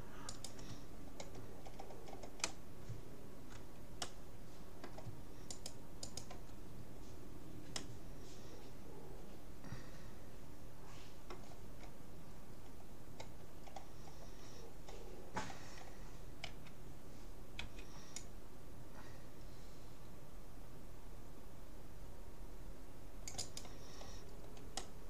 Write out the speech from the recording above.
(no speech)